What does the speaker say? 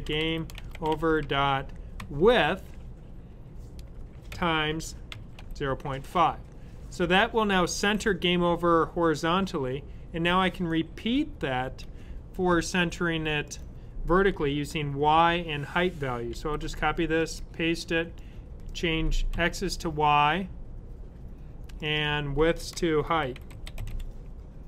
game over dot width times 0.5. So that will now center game over horizontally, and now I can repeat that for centering it vertically using y and height values. So I'll just copy this, paste it, change x's to y and widths to height.